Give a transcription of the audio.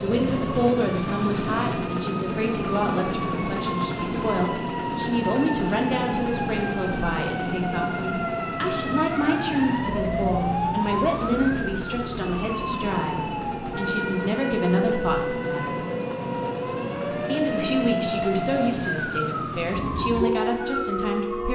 The wind was cold or the sun was hot, and she was afraid to go out lest her complexion should be spoiled. She need only to run down to the spring close by and say softly, "I should like my churns to be full, and my wet linen to be stretched on the hedge to dry," and she would never give another thought to the matter. At the end of a few weeks she grew so used to this state of affairs that she only got up just in time to prepare